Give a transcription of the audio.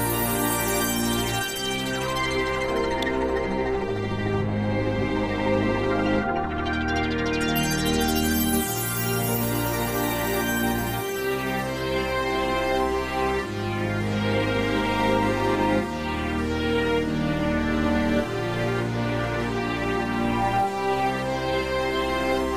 (no speech)